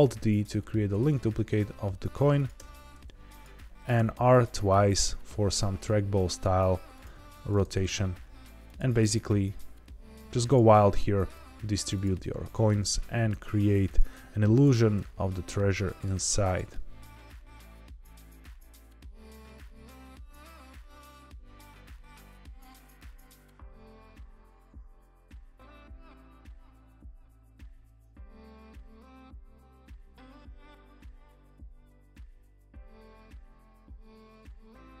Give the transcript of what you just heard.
Alt-D to create a link duplicate of the coin, and R twice for some trackball style rotation, and basically just go wild here, distribute your coins and create an illusion of the treasure inside.